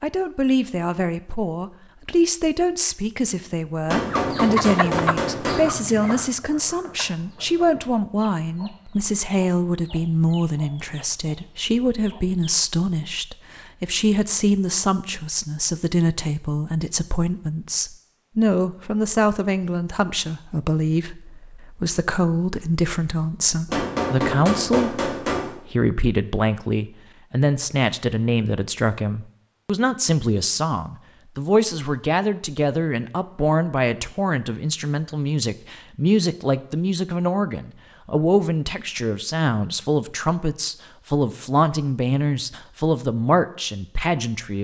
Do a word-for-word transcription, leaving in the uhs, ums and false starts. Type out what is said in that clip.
I don't believe they are very poor. At least they don't speak as if they were. And at any rate, Bess's illness is consumption. She won't want wine." Missus Hale would have been more than interested. She would have been astonished if she had seen the sumptuousness of the dinner table and its appointments. "No, from the south of England, Hampshire, I believe," was the cold, indifferent answer. "The council?" he repeated blankly, and then snatched at a name that had struck him. It was not simply a song. The voices were gathered together and upborne by a torrent of instrumental music, music like the music of an organ, a woven texture of sounds, full of trumpets, full of flaunting banners, full of the march and pageantry